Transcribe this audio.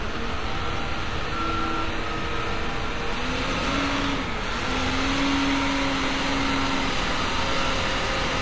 (no speech)